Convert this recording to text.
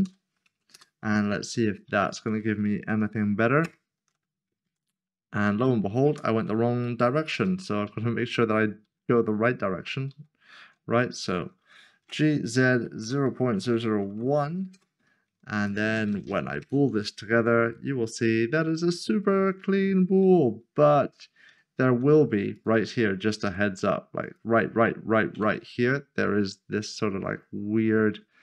and let's see if that's going to give me anything better. And lo and behold, I went the wrong direction, so I've got to make sure that I go the right direction, right? So GZ 0.001, and then when I bool this together, you will see that is a super clean bool, but there will be right here, just a heads up, like right here, there is this sort of like weird